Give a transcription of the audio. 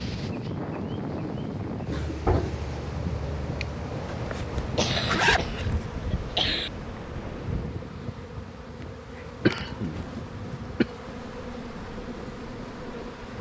(no speech)